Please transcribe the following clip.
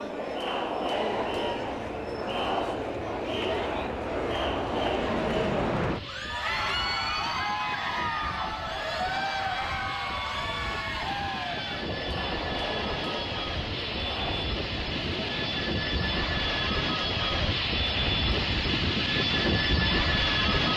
(no speech)